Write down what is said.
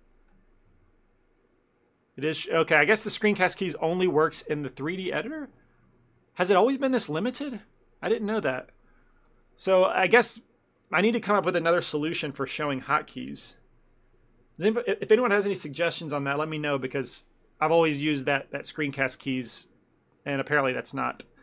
It is, okay, I guess the screencast keys only works in the 3D editor? Has it always been this limited? I didn't know that. So I guess I need to come up with another solution for showing hotkeys. If anyone has any suggestions on that, let me know, because I've always used that screencast keys, and apparently that's not